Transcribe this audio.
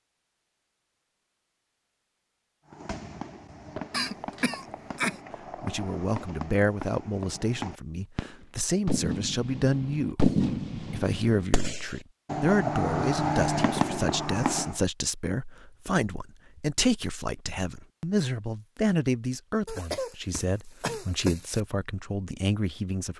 Which you were welcome to bear without molestation from me, the same service shall be done you, if I hear of your retreat. There are doorways and dust heaps for such deaths and such despair. Find one, and take your flight to heaven. Miserable vanity of these earthworms, she said, when she had so far controlled the angry heavings of